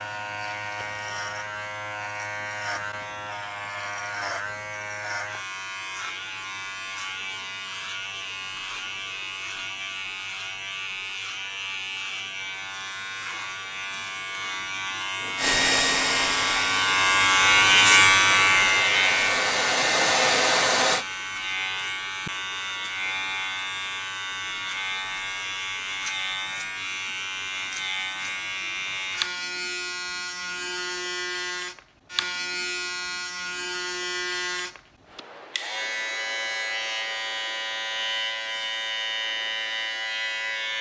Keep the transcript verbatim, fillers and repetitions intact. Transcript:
(no speech)